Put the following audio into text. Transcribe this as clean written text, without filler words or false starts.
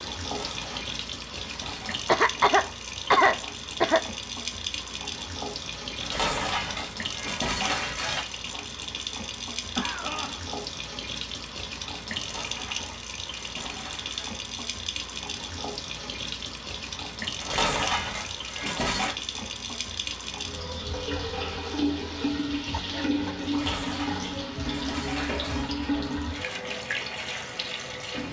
(no speech)